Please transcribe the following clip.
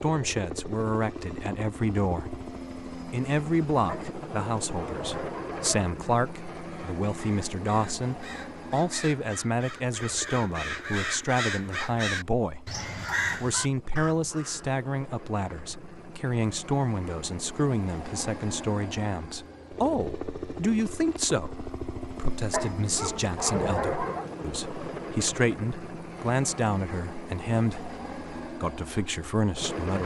Storm sheds were erected at every door. In every block, the householders, Sam Clark, the wealthy Mr. Dawson, all save asthmatic Ezra Stowbody, who extravagantly hired a boy, were seen perilously staggering up ladders, carrying storm windows and screwing them to second-story jambs. "Oh, do you think so?" protested Mrs. Jackson Elder. He straightened, glanced down at her, and hemmed, "Got to fix your furnace no matter